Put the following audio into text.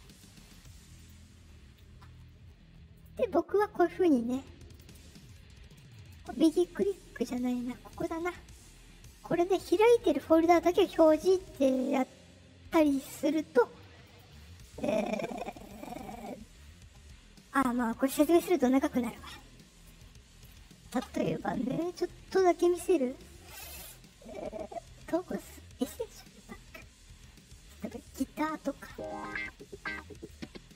で、僕はこういう風にね、右クリックじゃないな、ここだな。これで開いてるフォルダだけを表示ってやったりすると、まあこれ説明すると長くなるわ。例えばね、ちょっとだけ見せる。トークスエッセンシャルバック。例えばギターとか。